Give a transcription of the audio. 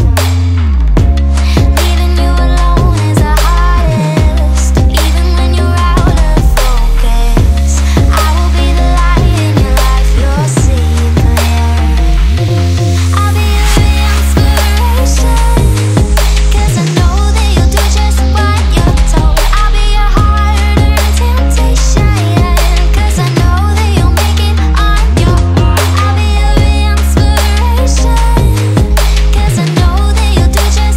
(no speech)